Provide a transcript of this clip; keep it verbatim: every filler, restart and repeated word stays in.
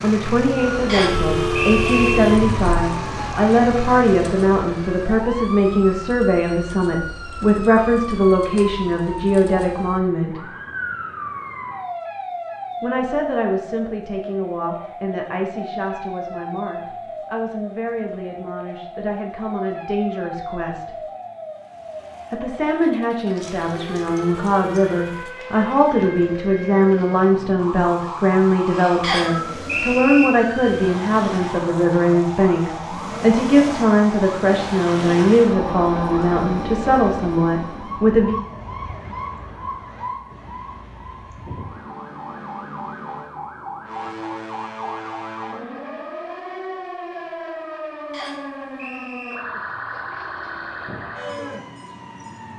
On the twenty-eighth of April, eighteen seventy-five, I led a party up the mountain for the purpose of making a survey of the summit with reference to the location of the geodetic monument. When I said that I was simply taking a walk and that icy Shasta was my mark, I was invariably admonished that I had come on a dangerous quest. At the salmon hatching establishment on the McLeod River, I halted a week to examine the limestone belt grandly developed there, to learn what I could of the inhabitants of the river and its banks, and to give time for the fresh snow that I knew had fallen on the mountain to settle somewhat, with a view.